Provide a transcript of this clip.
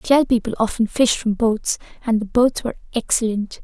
12 people often fished from boats, and the boats were excellent.